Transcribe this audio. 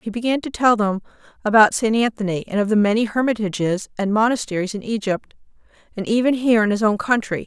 he began to tell them about St. Anthony and of the many hermitages and monasteries in Egypt, and even here in his own country,